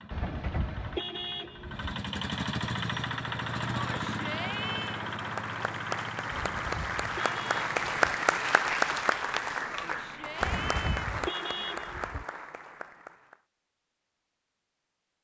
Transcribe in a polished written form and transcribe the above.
(no speech)